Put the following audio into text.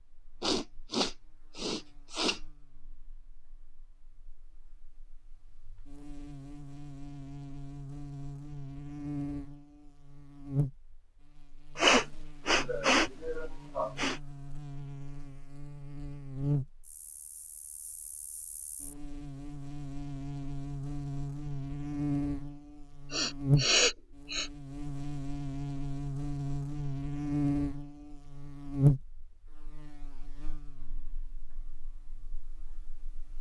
(no speech)